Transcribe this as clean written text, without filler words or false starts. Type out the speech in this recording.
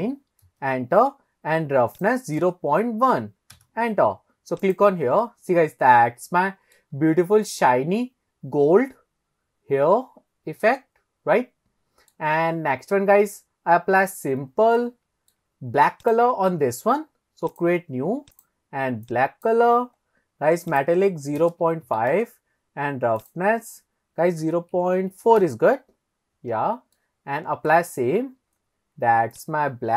enter, and roughness 0.1, enter. So click on here. See guys, that's my beautiful shiny gold hair effect, right? And next one guys, I apply simple black color on this one. So create new and black color, guys, metallic 0.5 and roughness, guys, 0.4 is good. Yeah, and apply same. That's my black